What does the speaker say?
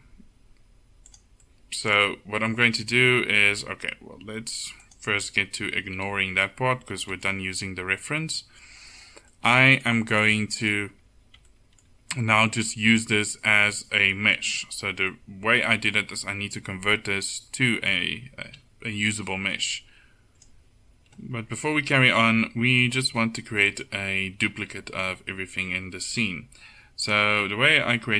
So what I'm going to do is, okay, well, let's first get to ignoring that part because we're done using the reference. I am going to now just use this as a mesh. So the way I did it is I need to convert this to a usable mesh. But before we carry on, we just want to create a duplicate of everything in the scene. So the way I create